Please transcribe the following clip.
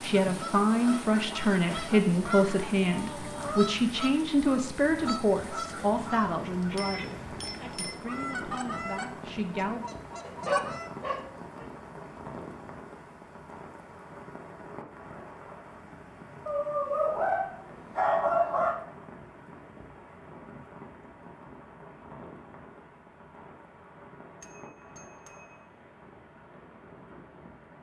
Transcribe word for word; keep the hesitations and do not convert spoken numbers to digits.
She had a fine, fresh turnip hidden close at hand, which she changed into a spirited horse, all saddled and bridled. Springing upon its back, she galloped.